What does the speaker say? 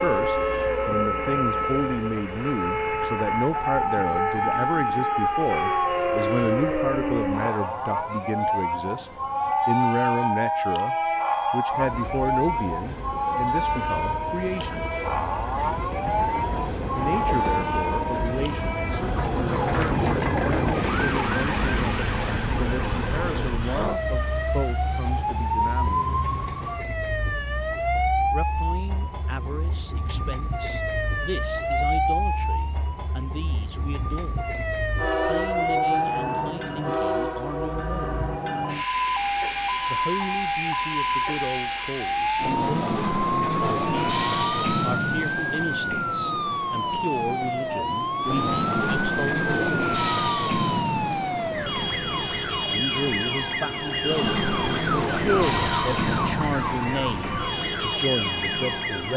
first, when the thing is wholly made new, so that no part thereof did ever exist before, is when a new particle of matter doth begin to exist, in rerum natura, which had before no being, and this we call creation. Nature, therefore, of relation consists in the from which comparison one of both comes to be denominated. Rapine, avarice, expense, this is idolatry, and these we adore. Plain living and high thinking are no more. The homely beauty of the good old cause is gone. Our peace, our fearful innocence, and pure religion weeping amongst our words. And drew his battle blade, and furious at the charging name, to join the dreadful